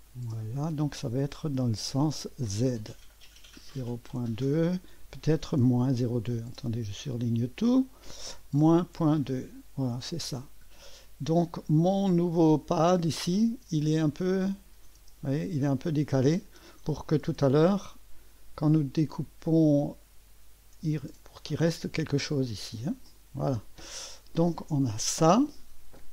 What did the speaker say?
Voilà, donc ça va être dans le sens Z. 0.2, peut-être moins 0,2. Attendez, je surligne tout. Moins 0.2. Voilà, c'est ça. Donc mon nouveau pad ici, il est un peu, vous voyez, il est un peu décalé pour que tout à l'heure, quand nous découpons, pour qu'il reste quelque chose ici. Hein. Voilà. Donc on a ça.